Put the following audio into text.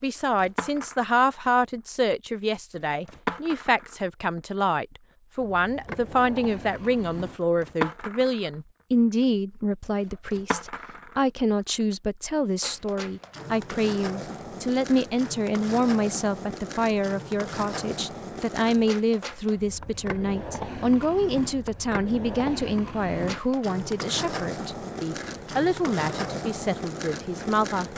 Besides, since the half-hearted search of yesterday, new facts have come to light. For one, the finding of that ring on the floor of the pavilion. "Indeed," replied the priest, "I cannot choose but tell this story. I pray you to let me enter and warm myself at the fire of your cottage, that I may live through this bitter night." On going into the town he began to inquire who wanted a shepherd. A little matter to be settled with his mother.